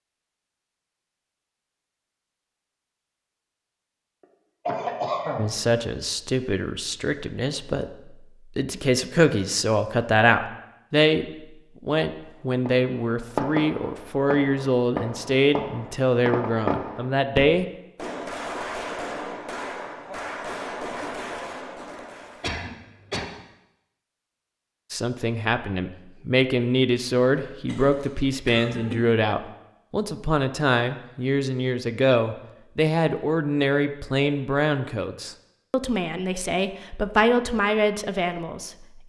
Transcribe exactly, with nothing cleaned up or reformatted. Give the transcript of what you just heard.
It's such a stupid restrictiveness, but it's a case of cookies, so I'll cut that out. They went when they were three or four years old and stayed until they were grown. On that day, something happened to make him need his sword. He broke the peace bands and drew it out. Once upon a time, years and years ago, they had ordinary plain brown coats. Vital to man, they say, but vital to myriads of animals.